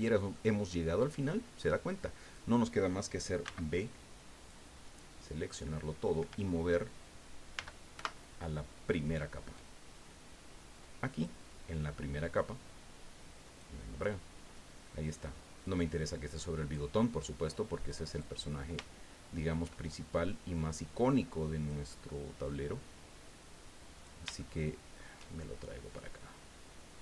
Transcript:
Y hemos llegado al final, se da cuenta. No nos queda más que hacer B, seleccionarlo todo y mover a la primera capa. Aquí, en la primera capa, ahí está. No me interesa que esté sobre el bigotón, por supuesto, porque ese es el personaje, digamos, principal y más icónico de nuestro tablero. Así que me lo traigo para acá.